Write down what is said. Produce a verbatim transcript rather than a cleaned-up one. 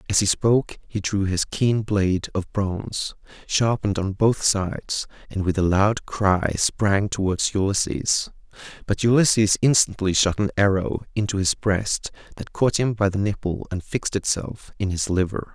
As he spoke, he drew his keen blade of bronze, sharpened on both sides, and with a loud cry sprang towards Ulysses. But Ulysses instantly shot an arrow into his breast that caught him by the nipple and fixed itself in his liver.